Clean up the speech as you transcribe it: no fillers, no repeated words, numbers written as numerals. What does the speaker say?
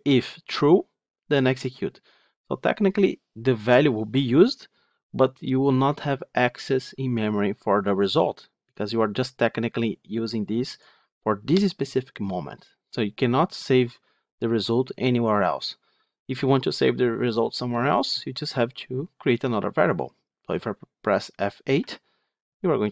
if true, then execute. So technically the value will be used, but you will not have access in memory for the result, because you are just technically using this for this specific moment. So you cannot save the result anywhere else. If you want to save the result somewhere else, you just have to create another variable. So if I press F8, you are going